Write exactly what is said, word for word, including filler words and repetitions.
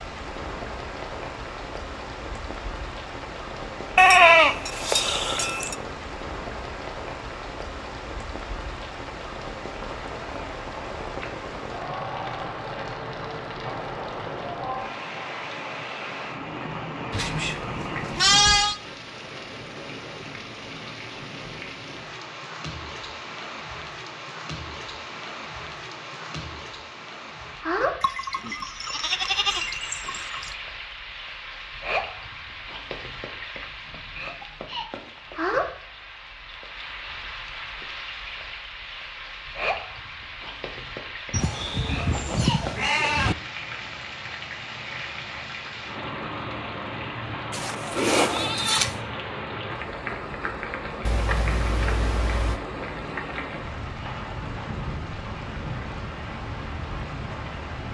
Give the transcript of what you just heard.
(no speech)